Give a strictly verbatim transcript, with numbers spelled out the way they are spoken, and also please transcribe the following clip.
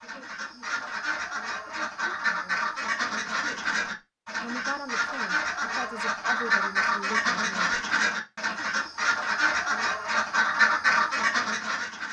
When we got on the train, I felt as if everybody must be looking at me.